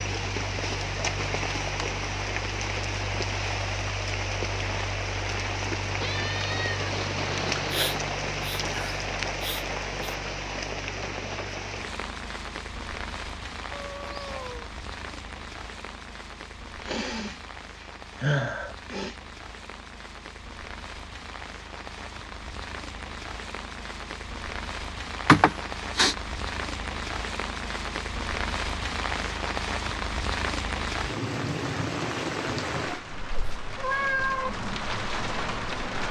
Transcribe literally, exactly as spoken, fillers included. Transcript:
(no speech)